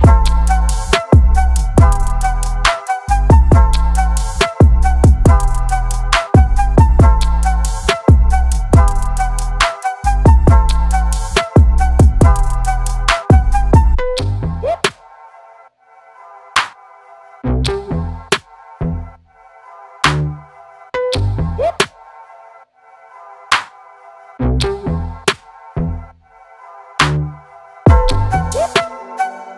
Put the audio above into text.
(no speech)